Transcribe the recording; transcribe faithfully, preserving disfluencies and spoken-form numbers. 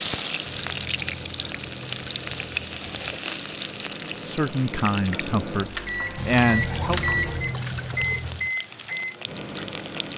certain kind of comfort and help.